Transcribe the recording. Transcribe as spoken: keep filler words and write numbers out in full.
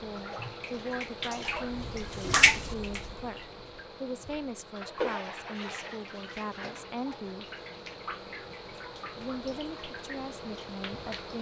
before he wore the bright green breeches of a village clerk, who was famous for his prowess in the schoolboy battles, and who, had been given the picturesque nickname of "Green."